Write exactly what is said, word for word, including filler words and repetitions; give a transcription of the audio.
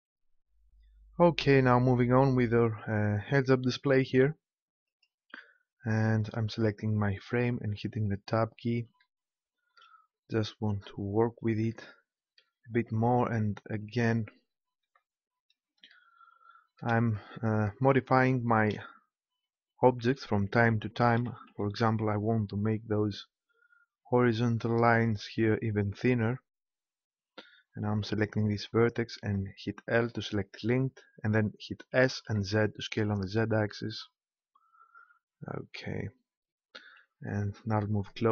Okay, now moving on with our uh, heads-up display here, and I'm selecting my frame and hitting the tab key. Just want to work with it a bit more, and again I'm uh, modifying my objects from time to time. For example, I want to make those horizontal lines here even thinner, and I'm selecting this vertex and hit L to select linked, and then hit S and Z to scale on the Z axis. Okay, and now I'll move close.